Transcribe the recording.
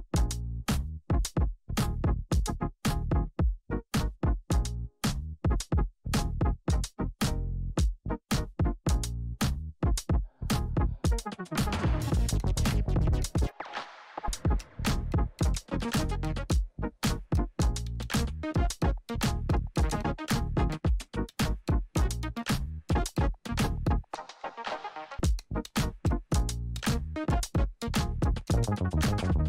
(no speech)